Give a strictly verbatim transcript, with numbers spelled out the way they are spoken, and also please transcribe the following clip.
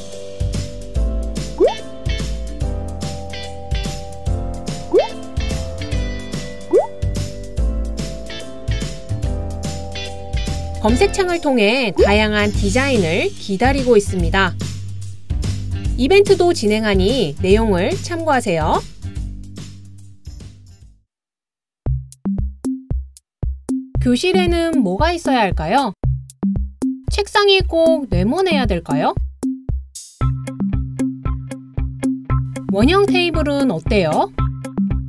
검색창을 통해 다양한 디자인을 기다리고 있습니다. 이벤트도 진행하니 내용을 참고하세요. 교실에는 뭐가 있어야 할까요? 책상이 꼭 네모내야 될까요? 원형 테이블은 어때요?